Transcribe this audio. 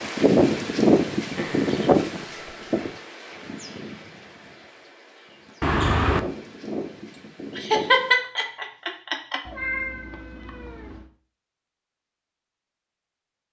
(no speech)